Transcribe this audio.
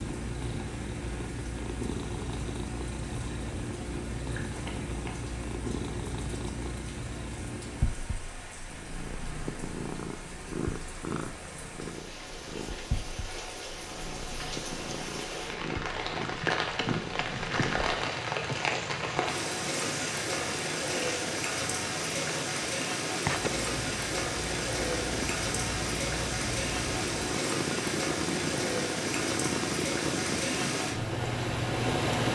(no speech)